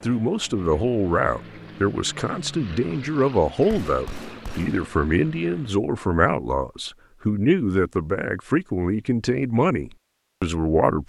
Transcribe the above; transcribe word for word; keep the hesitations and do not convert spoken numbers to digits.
Through most of the whole route, there was constant danger of a holdup, either from Indians or from outlaws, who knew that the bag frequently contained money. Those were waterproof.